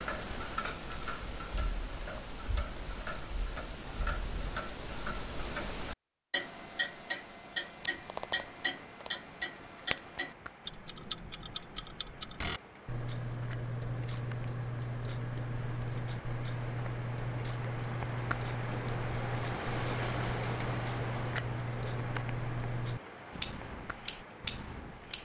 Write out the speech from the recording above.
(no speech)